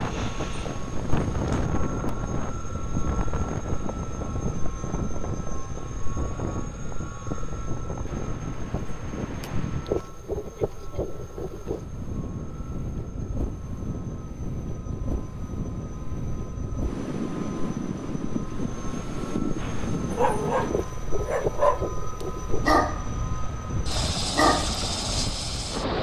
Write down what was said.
(no speech)